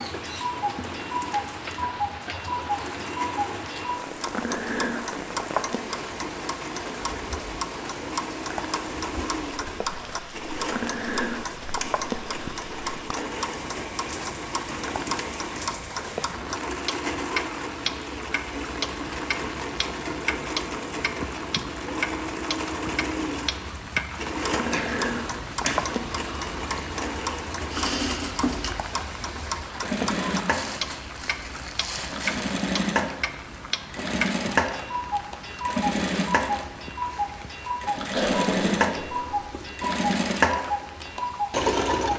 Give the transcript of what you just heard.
(no speech)